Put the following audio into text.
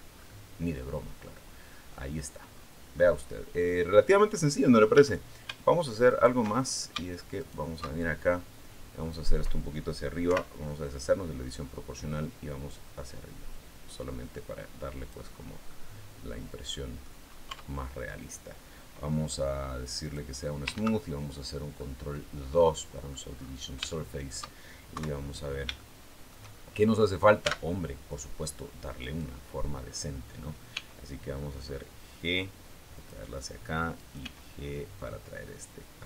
Ni de broma, claro. Ahí está. Vea usted. Relativamente sencillo, ¿no le parece? Vamos a hacer algo más, y es que vamos a venir acá. Vamos a hacer esto un poquito hacia arriba. Vamos a deshacernos de la edición proporcional y vamos hacia arriba. Solamente para darle pues como la impresión más realista. Vamos a decirle que sea un smooth y vamos a hacer un control 2 para un subdivision surface. Y vamos a ver qué nos hace falta. Hombre, por supuesto, darle una forma decente, ¿no? Así que vamos a hacer G, traerla hacia acá, y G para traer este